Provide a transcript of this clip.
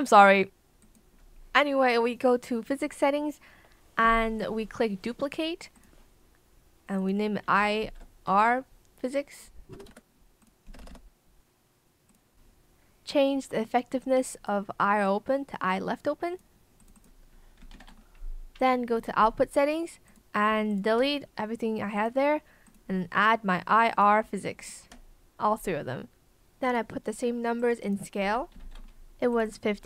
I'm sorry. Anyway, we go to physics settings and we click duplicate and we name it IR physics. Change the effectiveness of IR open to I left open. Then go to output settings and delete everything I had there and add my IR physics, all 3 of them. Then I put the same numbers in scale. It was 50.